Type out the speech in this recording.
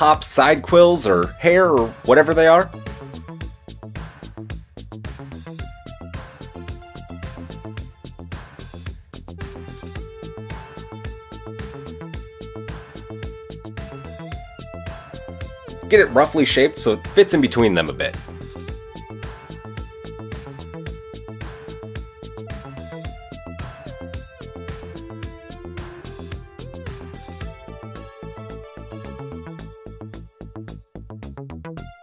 top side quills or hair or whatever they are. Get it roughly shaped so it fits in between them a bit.